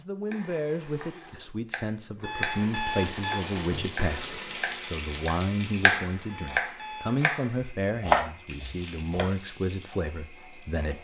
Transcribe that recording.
The wind bears with it the sweet scents of the perfumed places over which it passes, so the wine he was going to drink, coming from her fair hands, received a more exquisite flavor than it